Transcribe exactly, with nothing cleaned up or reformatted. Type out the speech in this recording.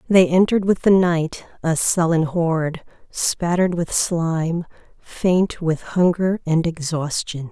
They entered with the night, a sullen horde, spattered with slime, faint with hunger and exhaustion.